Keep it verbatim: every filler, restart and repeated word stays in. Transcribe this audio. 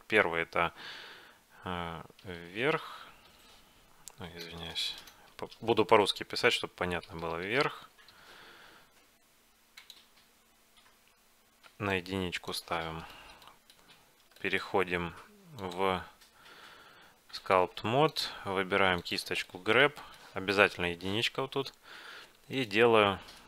Первый это э, вверх. Ой, извиняюсь. Буду по-русски писать, чтобы понятно было. Вверх. На единичку ставим. Переходим в Sculpt Mode. Выбираем кисточку Grab. Обязательно единичка вот тут. И делаю